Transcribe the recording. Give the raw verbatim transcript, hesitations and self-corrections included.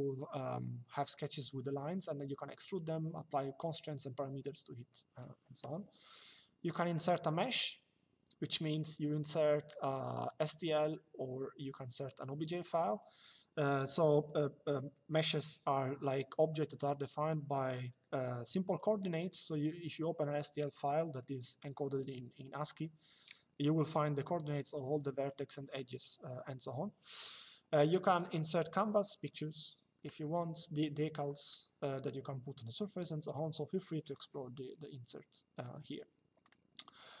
um, have sketches with the lines, and then you can extrude them, apply constraints and parameters to it, uh, and so on. You can insert a mesh, which means you insert uh, S T L or you can insert an O B J file. Uh, so uh, uh, meshes are like objects that are defined by uh, simple coordinates. So you, if you open an S T L file that is encoded in, in ASCII, you will find the coordinates of all the vertex and edges uh, and so on. Uh, you can insert canvas pictures if you want, the decals uh, that you can put on the surface and so on. So feel free to explore the, the insert uh, here.